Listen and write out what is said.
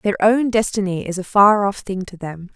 Their own destiny is a far-off thing to them.